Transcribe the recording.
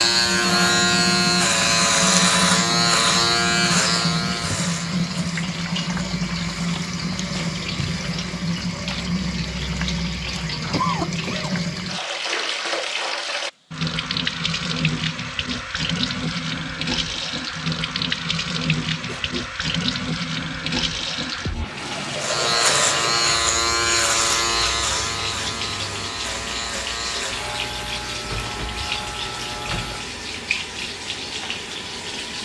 (no speech)